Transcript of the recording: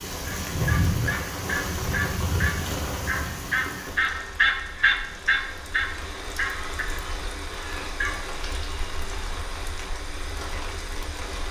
(no speech)